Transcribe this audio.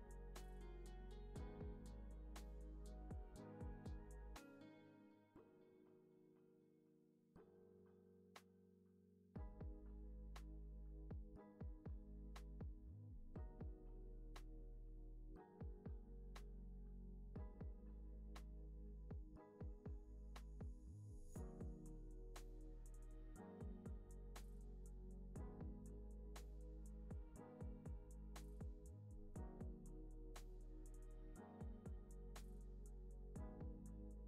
(no speech)